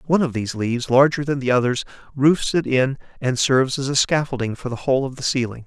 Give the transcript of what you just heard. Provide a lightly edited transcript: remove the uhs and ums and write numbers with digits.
One of these leaves, larger than the others, roofs it in and serves as a scaffolding for the whole of the ceiling.